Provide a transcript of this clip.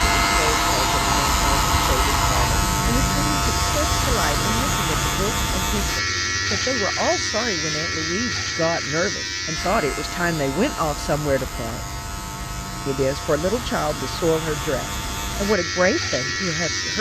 But they were all sorry when Aunt Louise got nervous and thought it was time they went off somewhere to play. It is for a little child to soil her dress, and what a great thing to have